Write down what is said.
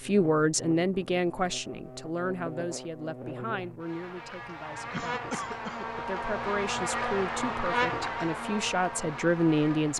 few words and then began questioning to learn how those he had left behind were nearly taken by surprise. But their preparations proved too perfect, and a few shots had driven the Indians